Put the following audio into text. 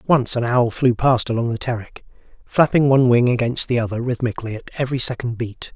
Once an owl flew past along the Terek, flapping one wing against the other rhythmically at every second beat.